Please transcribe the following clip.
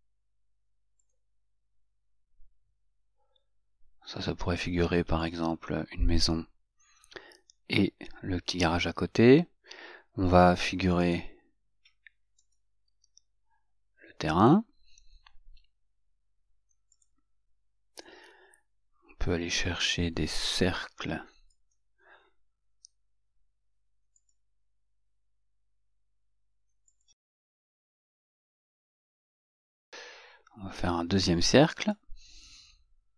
Ça pourrait figurer par exemple une maison et le petit garage à côté. On va figurer le terrain. On peut aller chercher des cercles on va faire un deuxième cercle.